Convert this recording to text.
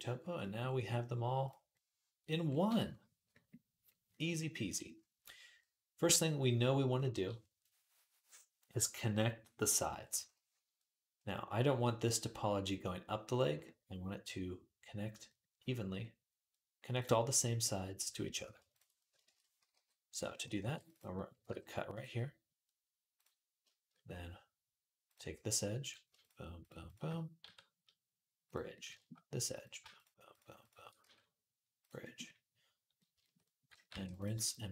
tempo, and now we have them all in one. Easy peasy. First thing we know we want to do is connect the sides. Now, I don't want this topology going up the leg. I want it to connect evenly, connect all the same sides to each other. So to do that, I'll put a cut right here. Then take this edge, boom, boom, boom, bridge. This edge, boom, boom, boom, boom, bridge. And rinse and